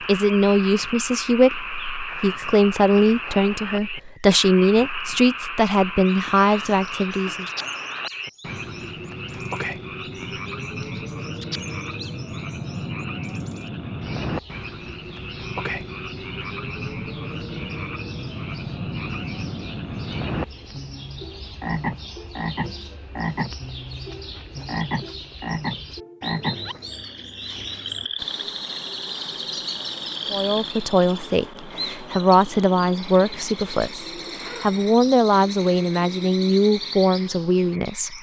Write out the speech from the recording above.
Is it no use, Mrs. Hewett?" he exclaimed suddenly, turning to her. "Does she mean it?" Streets that had been hives of activities. Okay. Okay. Toil for toil's sake, have wrought to devise work superfluous, have worn their lives away in imagining new forms of weariness,